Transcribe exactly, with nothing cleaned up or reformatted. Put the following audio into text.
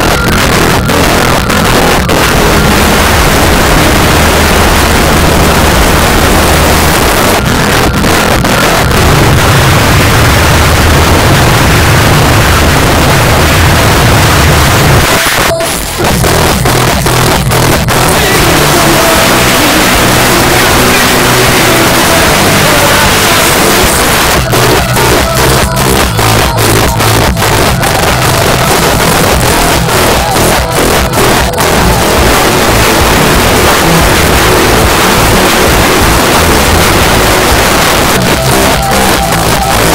(no speech)